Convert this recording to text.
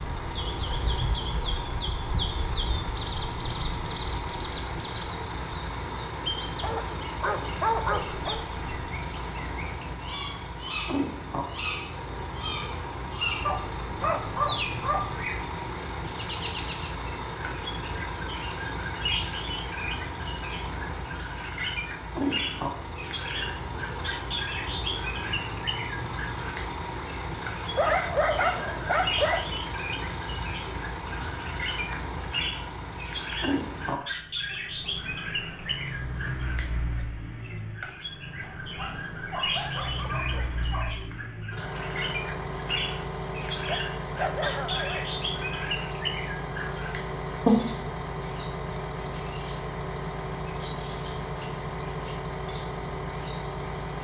(no speech)